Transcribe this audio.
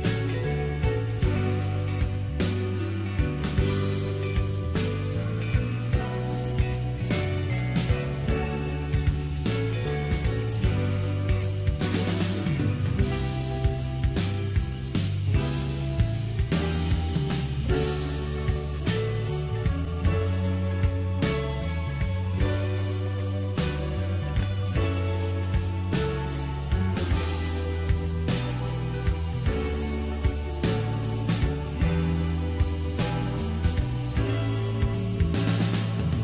(no speech)